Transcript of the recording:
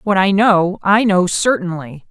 What I know certainly.